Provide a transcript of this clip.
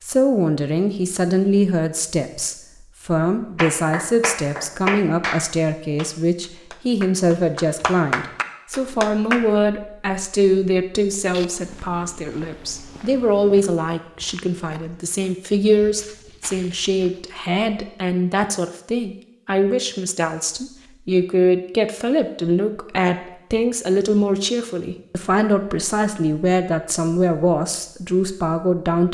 So wandering, he suddenly heard steps, firm, decisive steps coming up a staircase which he himself had just climbed. So far, no word as to their two selves had passed their lips. They were always alike, she confided. The same figures, same shaped head, and that sort of thing. I wish, Miss Dalston, you could get Philip to look at things a little more cheerfully. To find out precisely where that somewhere was, Drew sparkled down